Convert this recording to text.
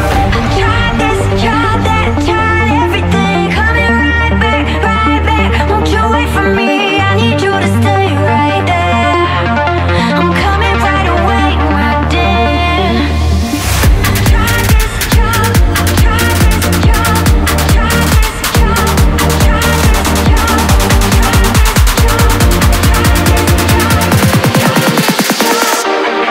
(no speech)